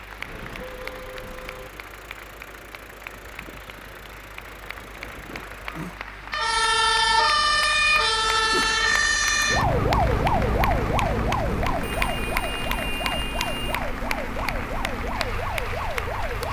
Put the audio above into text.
(no speech)